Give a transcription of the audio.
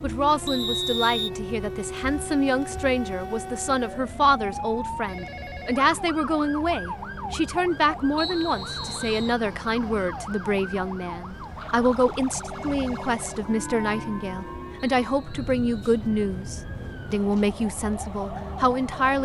But Rosalind was delighted to hear that this handsome young stranger was the son of her father's old friend, and as they were going away, she turned back more than once to say another kind word to the brave young man. "I will go instantly in quest of Mr. Nightingale, and I hope to bring you good news. It will make you sensible how entirely